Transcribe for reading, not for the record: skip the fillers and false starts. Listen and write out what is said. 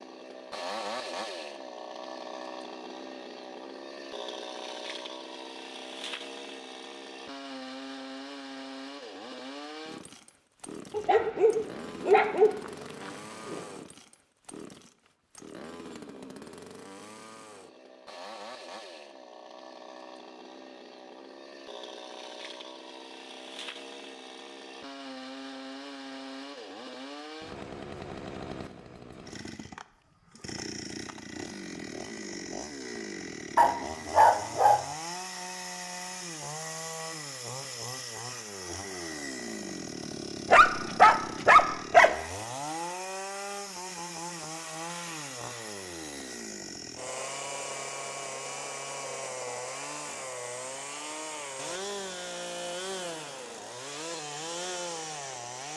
(no speech)